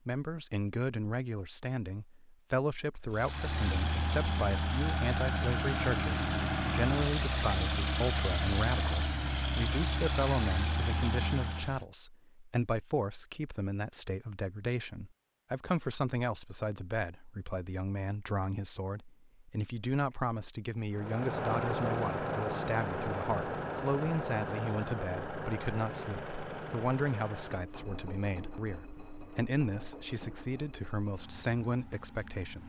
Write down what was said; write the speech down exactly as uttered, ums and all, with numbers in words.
Members in good and regular standing fellowship throughout Christendom except by a few anti-slavery churches, generally despised as ultra and radical, reduce their fellow men to the condition of chattels, and by force keep them in that state of degradation. "I've come for something else besides a bed," replied the young man, drawing his sword, "and if you do not promise to give me your youngest daughter as my wife, I will stab you through the heart." Slowly and sadly he went to bed, but he could not sleep, for wondering how the scythes were to be made rear, and in this she succeeded to her most sanguine expectation.